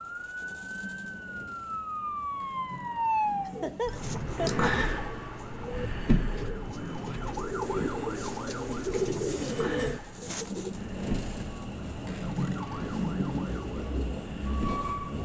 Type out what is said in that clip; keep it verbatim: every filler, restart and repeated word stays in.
(no speech)